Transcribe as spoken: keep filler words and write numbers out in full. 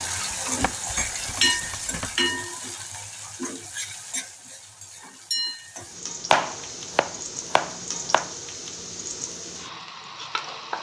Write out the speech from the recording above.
(no speech)